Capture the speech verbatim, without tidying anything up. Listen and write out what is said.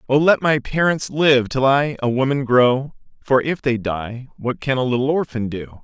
Oh, let my parents live till I a woman grow, for if they die, what can a little orphan do?